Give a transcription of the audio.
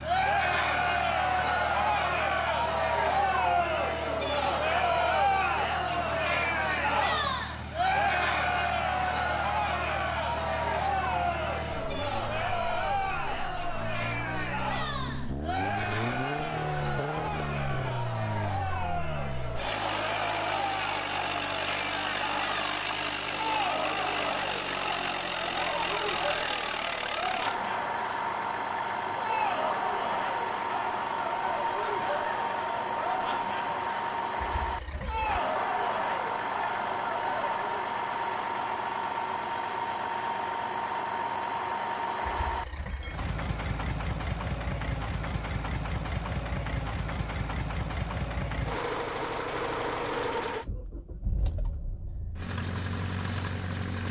(no speech)